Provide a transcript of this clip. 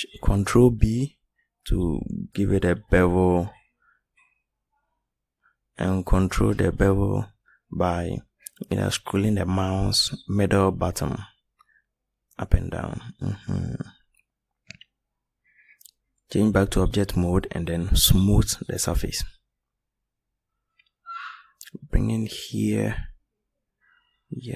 Control B to give it a bevel, and control the bevel by scrolling the mouse middle button up and down. Change back to object mode and then smooth the surface. Bring in here.